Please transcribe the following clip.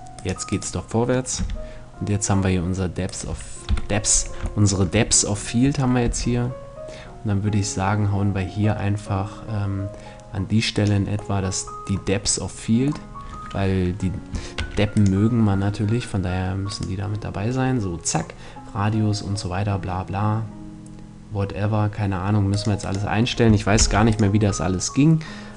Jetzt geht es doch vorwärts. Und jetzt haben wir hier unsere Depths of Field haben wir jetzt hier. Und dann würde ich sagen, hauen wir hier einfach an die Stelle in etwa die Depths of Field, weil die Deppen mögen man natürlich, von daher müssen die da mit dabei sein. So, zack, Radius und so weiter, bla bla, whatever, keine Ahnung, müssen wir jetzt alles einstellen. Ich weiß gar nicht mehr, wie das alles ging,